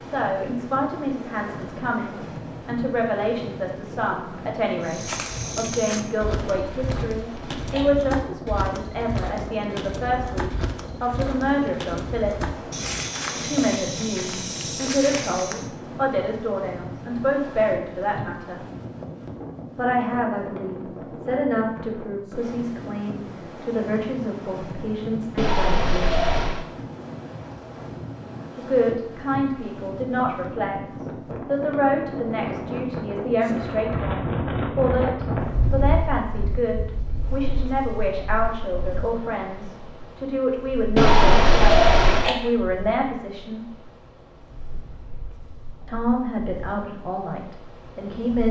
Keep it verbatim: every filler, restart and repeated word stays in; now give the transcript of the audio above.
So, in spite of Missus Hanson's coming, and her revelations as to some, at any rate, of James Gilverthwaite's history, we were just as wise as ever at the end of the first week after the murder of John Phillips. Two men that knew, and could have told, are dead as doordales, and both buried for that matter. But I have, I believe, said enough to prove Pussy's claim to the virtues of both patience and gratitude. The good, kind people did not reflect that the road to the next duty is the only straight one, or that, for their fancied good, we should never wish our children or friends to do what we would not do if we were in their position. Tom had been out all night, and came in